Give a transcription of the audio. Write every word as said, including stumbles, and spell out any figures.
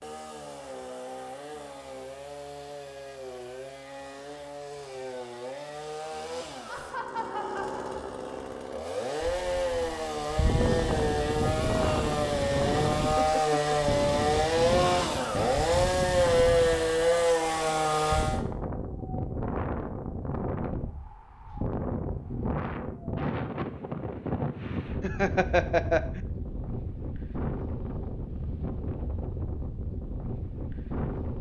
(no speech)